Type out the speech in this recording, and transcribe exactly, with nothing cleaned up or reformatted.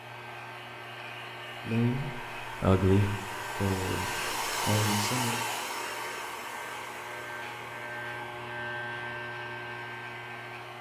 blue, ugly, gold, and silver.